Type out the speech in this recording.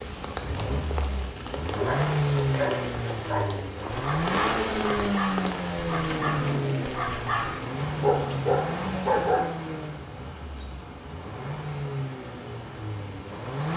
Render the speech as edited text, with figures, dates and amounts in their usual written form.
(no speech)